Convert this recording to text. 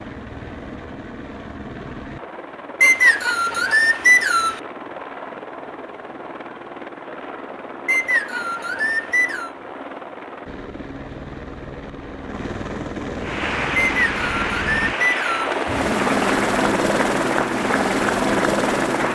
(no speech)